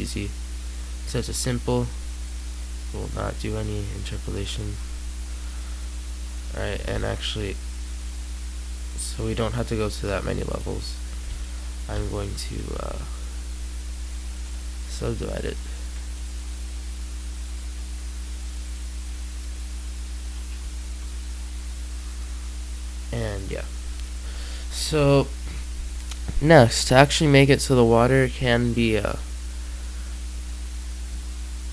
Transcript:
easy. Set to simple. Will not do any interpolation. Alright, and actually, so we don't have to go to that many levels. I'm going to subdivide it. And yeah. So next, to actually make it so the water can be